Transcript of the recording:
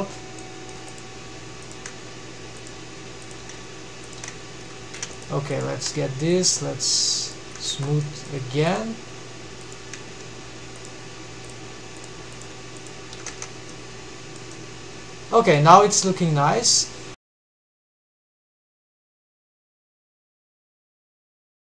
Okay, let's get this. Let's smooth again. Okay, now it's looking nice.